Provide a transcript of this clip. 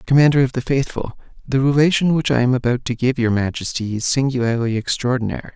Commander of the Faithful, the relation which I am about to give your Majesty is singularly extraordinary.